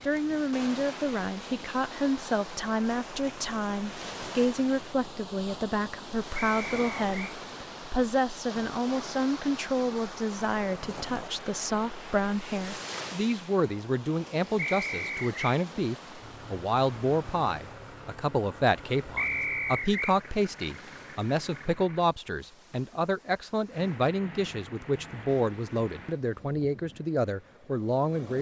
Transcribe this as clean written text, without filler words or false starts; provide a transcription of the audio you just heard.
During the remainder of the ride, he caught himself time after time gazing reflectively at the back of her proud little head, possessed of an almost uncontrollable desire to touch the soft brown hair. These worthies were doing ample justice to a chine of beef, a wild boar pie, a couple of fat capons, a peacock pasty, a mess of pickled lobsters, and other excellent and inviting dishes with which the board was loaded. Their 20 acres to the other were long and graceful